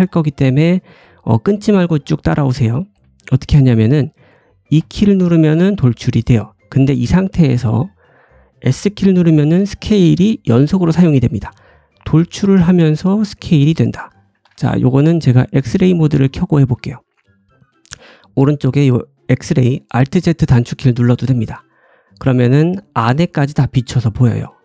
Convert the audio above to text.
할 거기 때문에 끊지 말고 쭉 따라오세요. 어떻게 하냐면은 이 키를 누르면은 돌출이 돼요. 근데 이 상태에서 S키를 누르면은 스케일이 연속으로 사용이 됩니다. 돌출을 하면서 스케일이 된다. 자, 요거는 제가 엑스레이 모드를 켜고 해볼게요. 오른쪽에 요 엑스레이 Alt Z 단축키를 눌러도 됩니다. 그러면은 안에까지 다 비춰서 보여요.